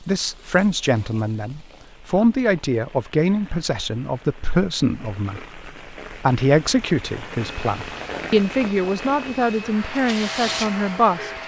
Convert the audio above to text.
This French gentleman, then, formed the idea of gaining possession of the person of man, and he executed his plan. The figure was not without its impairing effect on her bust,